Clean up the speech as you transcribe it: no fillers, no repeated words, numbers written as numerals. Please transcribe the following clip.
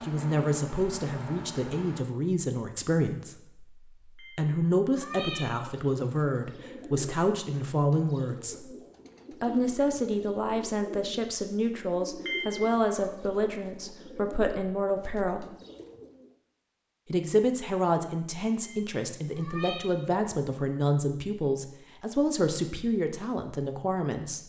She was never supposed to have reached the age of reason or experience, and her noblest epitaph, it was averred, was couched in the following words: "Of necessity the lives and the ships of neutrals, as well as of belligerents, were put in mortal peril." It exhibits Herod's intense interest in the intellectual advancement of her nuns and pupils, as well as her superior talent and acquirements.